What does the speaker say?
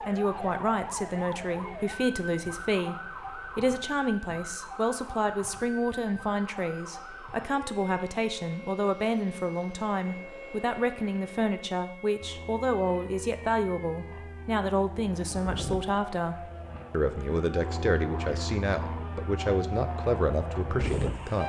"And you are quite right," said the notary, who feared to lose his fee. "It is a charming place, well supplied with spring water and fine trees. A comfortable habitation, although abandoned for a long time, without reckoning the furniture, which, although old, is yet valuable, now that old things are so much sought after." Of me with a dexterity which I see now, but which I was not clever enough to appreciate at the time.